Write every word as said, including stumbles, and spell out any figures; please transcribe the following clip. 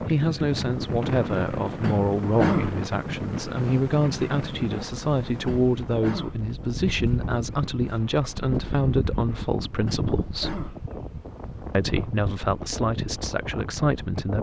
He has no sense whatever of moral wrong in his actions, and he regards the attitude of society toward those in his position as utterly unjust and founded on false principles. Society never felt the slightest sexual excitement in their